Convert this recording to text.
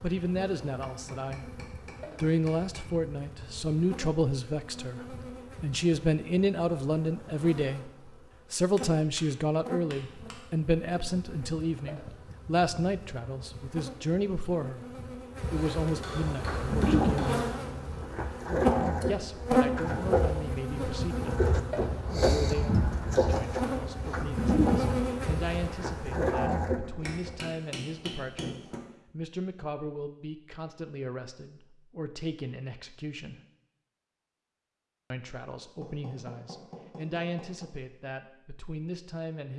But even that is not all, said I. During the last fortnight, some new trouble has vexed her, and she has been in and out of London every day. Several times she has gone out early, and been absent until evening. Last night, Traddles, with this journey before her, it was almost midnight before she came in. Yes, but I don't know when we may be proceeding. Where they are, rejoined Traddles, opening his eyes, and I anticipate that, between this time and his departure, Mr. Micawber will be constantly arrested, or taken in execution. Traddles, opening his eyes, and I anticipate that, between this time and his